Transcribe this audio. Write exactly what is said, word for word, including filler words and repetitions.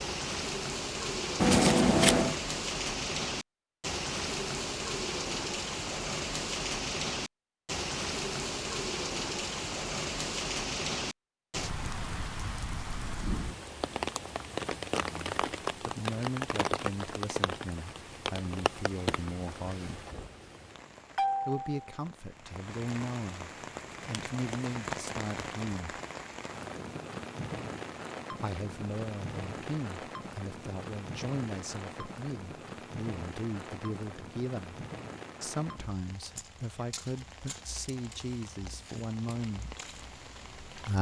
It would be a comfort to have it all known, and to never need to start again. I have more than him, and if thou wilt join thyself with me, we will do the devil together. Sometimes, if I could but see Jesus for one moment,